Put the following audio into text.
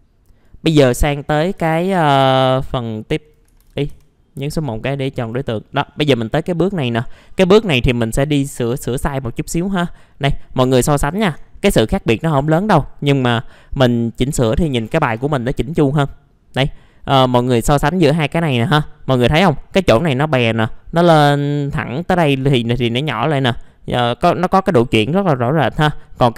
Bây giờ sang tới cái phần tiếp. Nhấn số 1 cái để chọn đối tượng. Đó, bây giờ mình tới cái bước này nè. Cái bước này thì mình sẽ đi sửa sai một chút xíu ha. Này, mọi người so sánh nha. Cái sự khác biệt nó không lớn đâu, nhưng mà mình chỉnh sửa thì nhìn cái bài của mình nó chỉnh chu hơn. Đây, mọi người so sánh giữa hai cái này nè ha. Mọi người thấy không? Cái chỗ này nó bè nè, nó lên thẳng tới đây thì nó nhỏ lại nè. Nó có cái độ chuyển rất là rõ rệt ha. Còn